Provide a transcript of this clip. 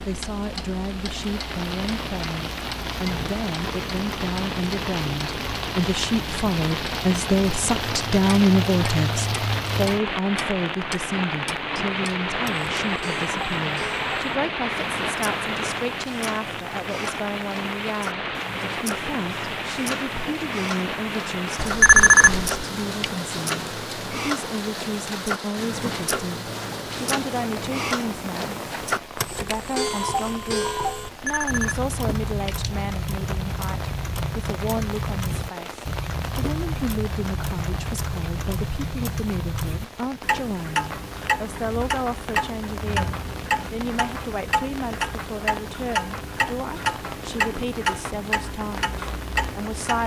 They saw it drag the sheep by one corner, and then it went down underground, and the sheep followed as though sucked down in a vortex. Fold on fold it descended, till the entire sheep had disappeared. To break my fits, it starts into screeching laughter at what was going on in the yard. In fact, she had repeatedly made overtures to her great aunt to be reconciled. These overtures had been always rejected. She wanted only 2 things now: tobacco and strong drink. Now he was also a middle-aged man of medium height, with a worn look on his face. The woman who lived in the cottage was called by the people of the neighborhood Aunt Joanna. As they'll all go off for a change of air. Then you may have to wait 3 months before they return. Do I? She repeated this several times, and was silent.